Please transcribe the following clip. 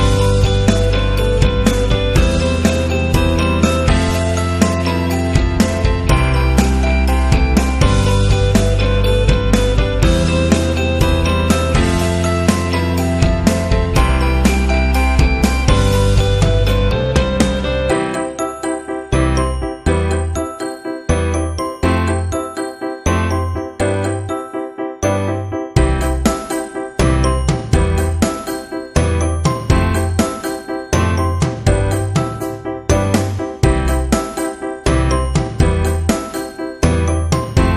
(no speech)